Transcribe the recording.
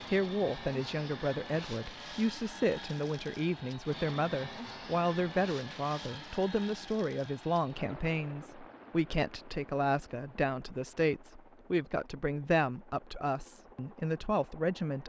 Here Wolfe and his younger brother Edward used to sit in the winter evenings with their mother, while their veteran father told them the story of his long campaigns. "We can't take Alaska down to the States. We've got to bring them up to us." In the 12th Regiment